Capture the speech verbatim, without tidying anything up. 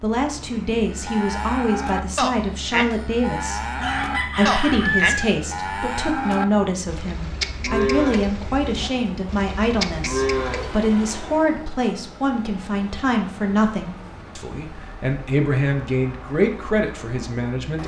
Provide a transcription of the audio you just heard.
The last two days he was always by the side of Charlotte Davis. I pitied his taste, but took no notice of him. I really am quite ashamed of my idleness, but in this horrid place one can find time for nothing. And Abraham gained great credit for his management